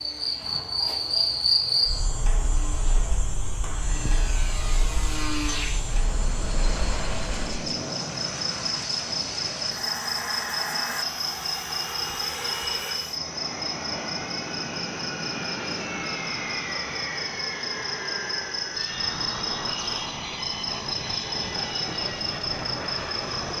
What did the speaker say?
(no speech)